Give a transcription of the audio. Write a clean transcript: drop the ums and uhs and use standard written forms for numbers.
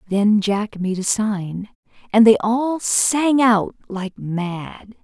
Then Jack made a sign, and they all sang out like mad.